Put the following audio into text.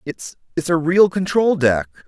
It's a real control deck.